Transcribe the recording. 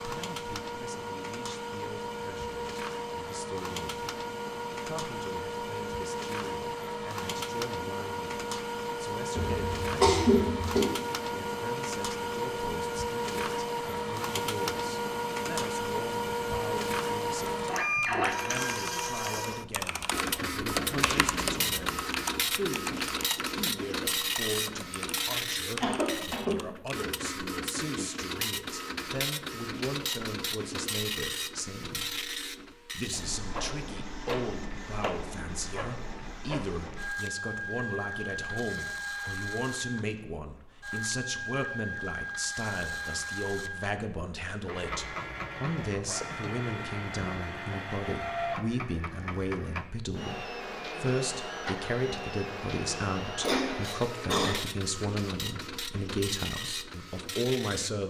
Now he presently reached the end of the pressure in the story. Carpenter had claimed his theory and had drawn a line in it. So yesterday the night he had then set the doorposts inlet and opened the doors. Let us roll the fire and freeze it. And then we would try of it again. With the punches determined. 2 years born to be an archer, but there are others who will cease to read it. Then would one turn towards his neighbor, saying, "This is some tricky old bow fancier. Either he has got one like it at home, or he wants to make one. In such workmanlike style does the old vagabond handle it." On this, the women came down in a body, weeping and wailing bitterly. First, they carried the dead bodies out and propped them up against one another in a gatehouse. "Of all my servants,